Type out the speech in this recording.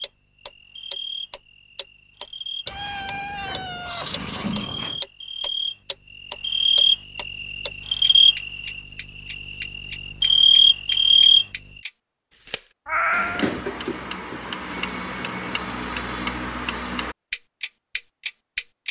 (no speech)